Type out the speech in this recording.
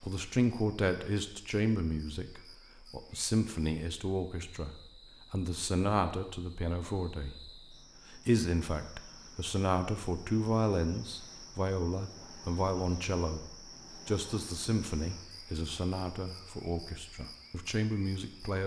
For the string quartet is to chamber music what the symphony is to orchestra, and the sonata to the pianoforte, is in fact a sonata for 2 violins, viola and violoncello, just as the symphony is a sonata for orchestra, with chamber music players